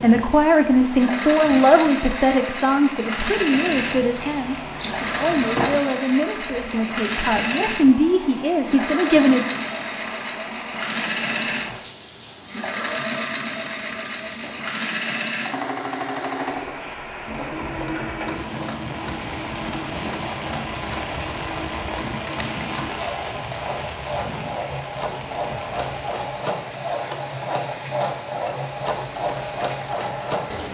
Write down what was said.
And the choir are going to sing 4 lovely pathetic songs that are pretty near as good as him. Oh, Mozilla, the minister is going to take part. Yes, indeed he is. He's going to give an...